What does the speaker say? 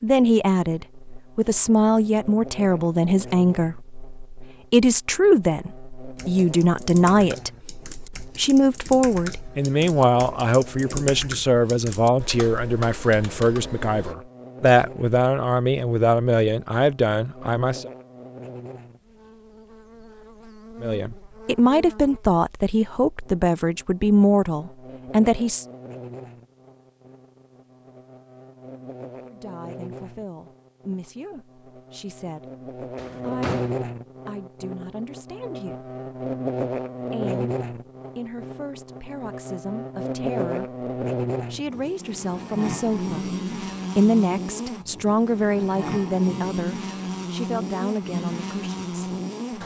Then he added, with a smile yet more terrible than his anger, "It is true, then? You do not deny it?" She moved forward. "In the meanwhile, I hope for your permission to serve as a volunteer under my friend Fergus McIvor. That, without an army and without a million, I have done, I myself. It might have been thought that he hoped the beverage would be mortal, and that he die than fulfill. "Monsieur," she said, I do not understand you." And in her first paroxysm of terror, she had raised herself from the sofa. In the next, stronger very likely than the other, she fell down again on the cushions.